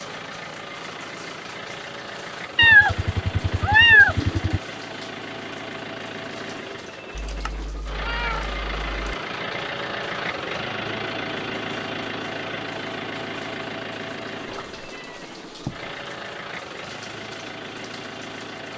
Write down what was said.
(no speech)